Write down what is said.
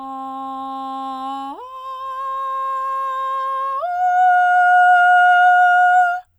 (no speech)